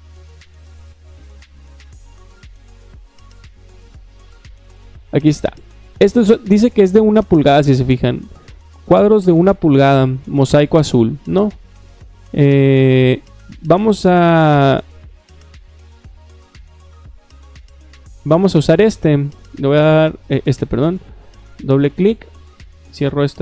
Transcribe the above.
Aquí está. Esto dice que es de 1 pulgada, si se fijan. Cuadros de 1 pulgada, mosaico azul, ¿no? Vamos a usar este. Le voy a dar perdón. Doble clic. Cierro este.